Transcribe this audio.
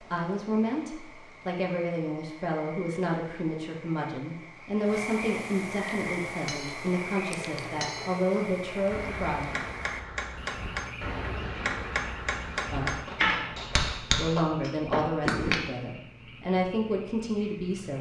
Eyes were met, like every other youngish fellow who was not a premature curmudgeon, and there was something indefinitely pleasant in the consciousness that, although the betrothed bride were longer than all the rest put together, and I think would continue to be so